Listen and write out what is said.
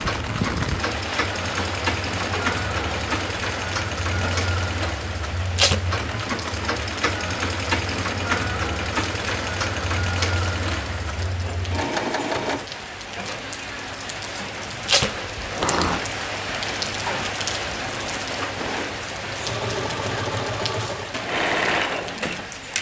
(no speech)